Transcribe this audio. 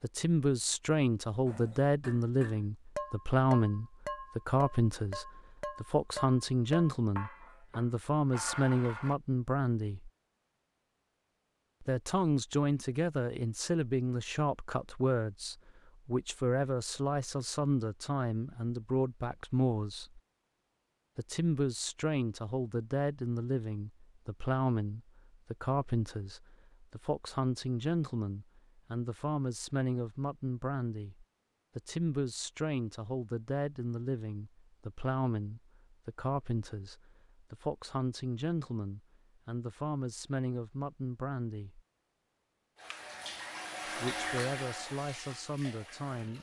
The timbers strain to hold the dead and the living, the ploughmen, the carpenters, the fox-hunting gentlemen, and the farmers smelling of mutton brandy. Their tongues join together in syllabing the sharp-cut words, which forever slice asunder time and the broad-backed moors. The timbers strain to hold the dead and the living, the ploughmen, the carpenters, the fox-hunting gentlemen, and the farmers smelling of mutton brandy. The timbers strain to hold the dead and the living, the ploughmen, the carpenters, the fox-hunting gentlemen, and the farmers smelling of mutton brandy, which forever slice asunder time